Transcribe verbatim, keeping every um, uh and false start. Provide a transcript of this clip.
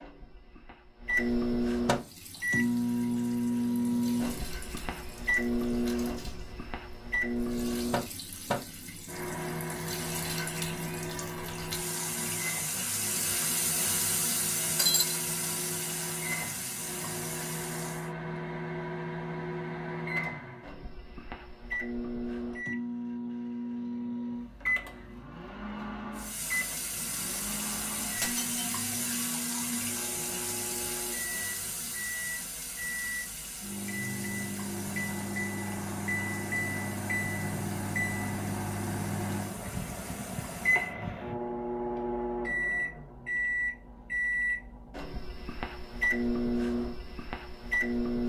(no speech)